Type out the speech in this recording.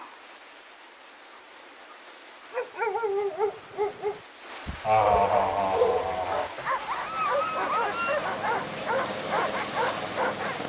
(no speech)